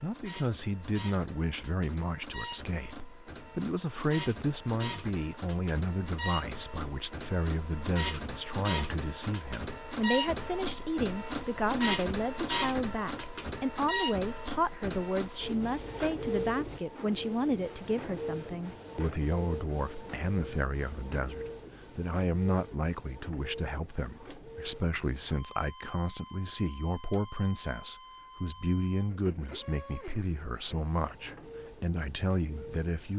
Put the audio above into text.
not because he did not wish very much to escape, but he was afraid that this might be only another device by which the fairy of the desert was trying to deceive him. When they had finished eating, the godmother led the child back, and on the way taught her the words she must say to the basket when she wanted it to give her something. With the yellow dwarf and the fairy of the desert, that I am not likely to wish to help them, especially since I constantly see your poor princess, whose beauty and goodness make me pity her so much. And I tell you that if you